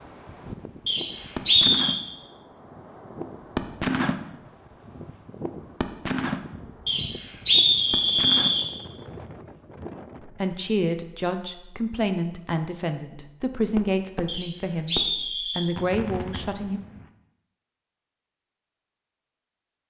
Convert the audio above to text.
and cheered judge, complainant, and defendant, the prison gates opening for him, and the grey walls shutting him